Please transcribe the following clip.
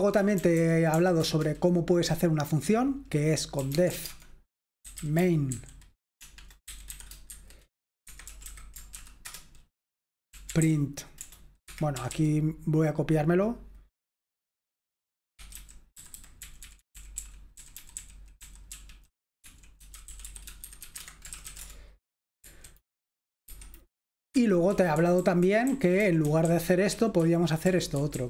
Luego también te he hablado sobre cómo puedes hacer una función, que es con def main print. Bueno, aquí voy a copiármelo. Y luego te he hablado también que en lugar de hacer esto, podíamos hacer esto otro.